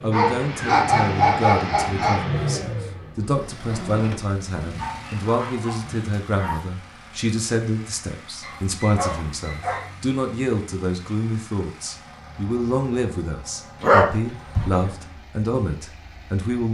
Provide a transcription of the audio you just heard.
I will go and take the time in the garden to recover myself. The doctor pressed Valentine's hand, and while he visited her grandmother, she descended the steps, in spite of himself. Do not yield to those gloomy thoughts. You will long live with us, happy, loved, and honoured, and we will